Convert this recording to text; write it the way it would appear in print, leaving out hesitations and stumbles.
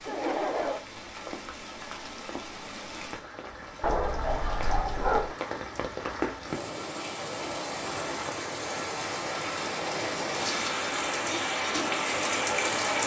(no speech)